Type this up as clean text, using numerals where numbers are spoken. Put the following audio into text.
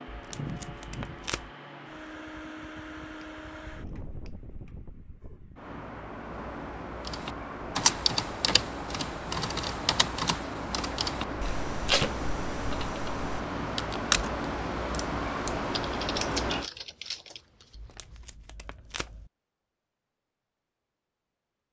(no speech)